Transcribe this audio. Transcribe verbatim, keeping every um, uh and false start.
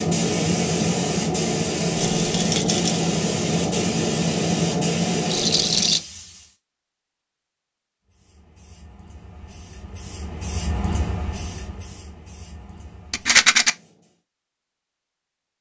(no speech)